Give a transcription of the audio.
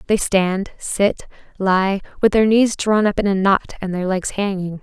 They stand, sit, lie, with their knees drawn up in a knot and their legs hanging.